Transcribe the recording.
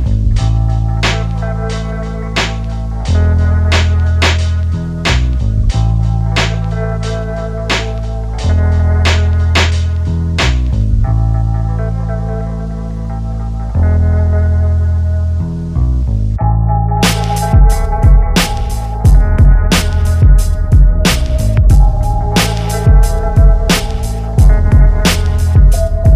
(no speech)